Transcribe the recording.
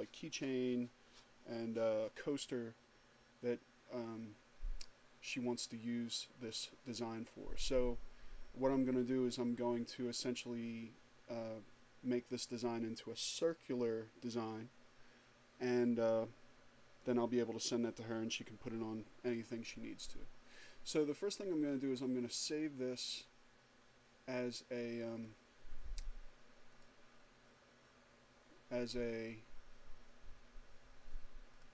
keychain and coaster that she wants to use this design for. So what I'm going to do is I'm going to essentially make this design into a circular design, and then I'll be able to send that to her and she can put it on anything she needs to. So the first thing I'm going to do is I'm going to save this as a